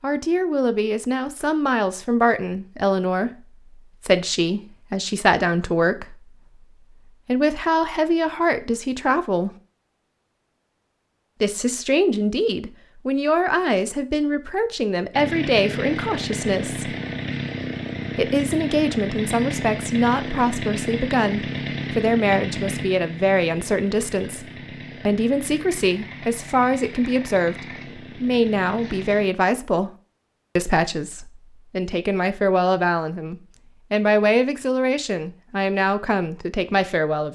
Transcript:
"Our dear Willoughby is now some miles from Barton, Elinor," said she, as she sat down to work. "And with how heavy a heart does he travel?" "This is strange indeed, when your eyes have been reproaching them every day for incautiousness." "It is an engagement in some respects not prosperously begun, for their marriage must be at a very uncertain distance, and even secrecy, as far as it can be observed, may now be very advisable." Dispatches, and taken my farewell of Allenham, and by way of exhilaration I am now come to take my farewell of